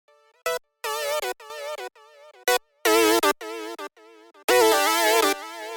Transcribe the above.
(no speech)